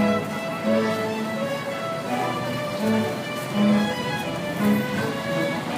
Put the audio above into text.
(no speech)